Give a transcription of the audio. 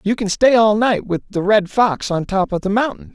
You can stay all night with the red fox on top of the mountain.